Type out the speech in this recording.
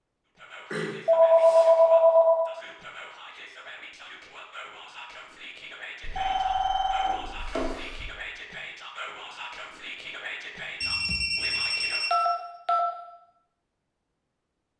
(no speech)